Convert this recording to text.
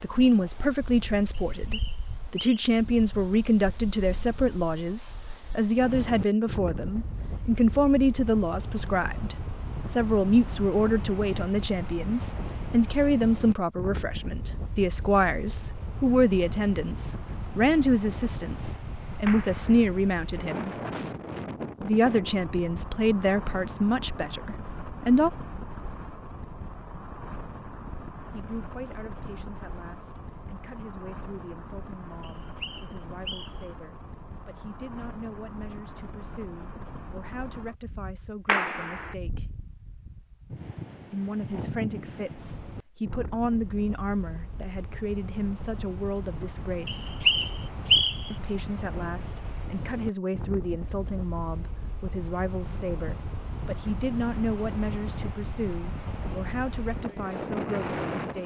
The Queen was perfectly transported. The two champions were reconducted to their separate lodges, as the others had been before them, in conformity to the laws prescribed. Several mutes were ordered to wait on the champions, and carry them some proper refreshment. The esquires, who were the attendants, ran to his assistance, and with a sneer remounted him. The other champions played their parts much better, and all. He grew quite out of patience at last, and cut his way through the insulting mob with his rival's sabre, but he did not know what measures to pursue, or how to rectify so gross a mistake. In one of his frantic fits, he put on the green armour that had created him such a world of disgrace. With patience at last, and cut his way through the insulting mob with his rival's sabre, but he did not know what measures to pursue, or how to rectify so gross a mistake.